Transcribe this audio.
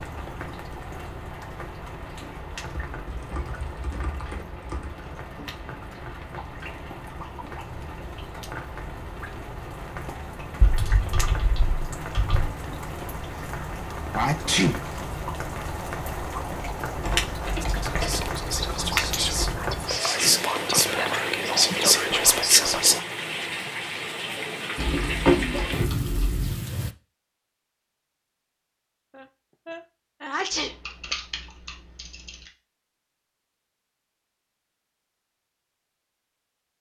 Achim!